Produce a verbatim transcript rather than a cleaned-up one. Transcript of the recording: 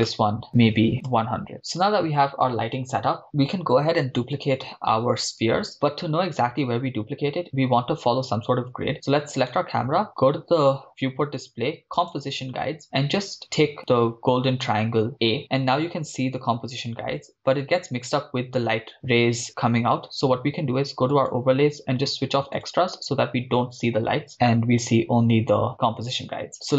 this one maybe one hundred. So now that we have our lighting set up, we can go ahead and duplicate our spheres. But to know exactly where we duplicate it, we want to follow some sort of grid. So let's select our camera, go to the viewport display, composition guides, and just take the golden triangle A. And now you can see the composition guides, but it gets mixed up with the light rays coming out. So what we can do is go to our overlays and just switch off extras so that we don't see the lights and we see only the composition guides. So